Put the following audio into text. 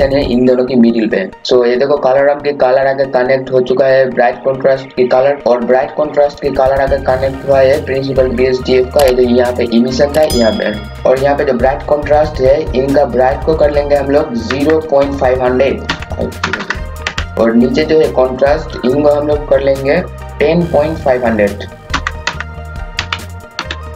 है इन दोनों की मिडिल पे। सो ये देखो कलर अप की कलर आगे कनेक्ट हो चुका है ब्राइट कॉन्ट्रास्ट की कलर, और ब्राइट कॉन्ट्रास्ट की कलर आगे कनेक्ट हुआ है प्रिंसिपल BSDF का। ये जो यहाँ पे इमिशन था यहाँ पे, और यहाँ पे जो ब्राइट कॉन्ट्रास्ट है इनका ब्राइट को कर लेंगे हम लोग 0.500, और नीचे जो है कॉन्ट्रास्ट इनको हम लोग कर लेंगे 10.500।